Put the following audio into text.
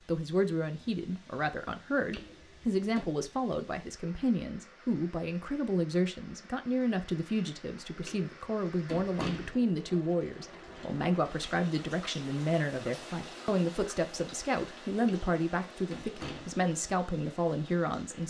Though his words were unheeded, or rather unheard, his example was followed by his companions, who, by incredible exertions, got near enough to the fugitives to perceive that Korra was borne along between the two warriors, while Magua prescribed the direction and manner of their flight. Following the footsteps of the scout, he led the party back through the thicket, his men scalping the fallen Hurons and